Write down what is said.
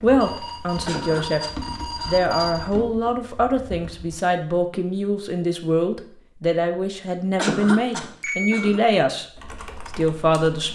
Well, answered Joseph, there are a whole lot of other things beside balky mules in this world that I wish had never been made, and you delay us. Still Father the